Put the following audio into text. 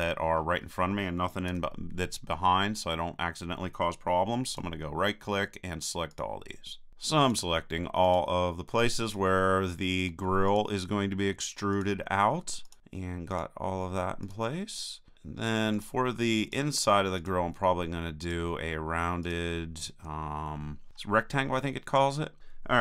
that are right in front of me and nothing that's behind, so I don't accidentally cause problems. So I'm going to go right click and select all these. So I'm selecting all of the places where the grill is going to be extruded out, and got all of that in place. And then for the inside of the grill, I'm probably going to do a rounded rectangle, I think it calls it.